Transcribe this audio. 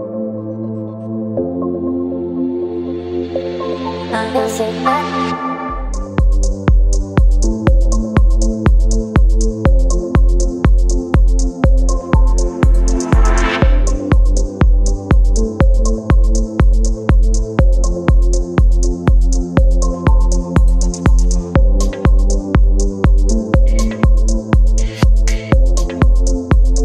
(no speech)